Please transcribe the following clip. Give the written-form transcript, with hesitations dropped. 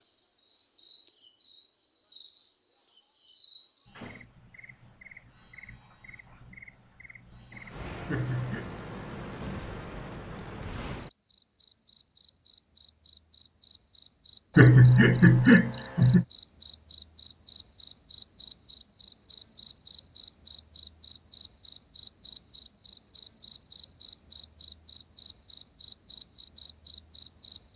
(no speech)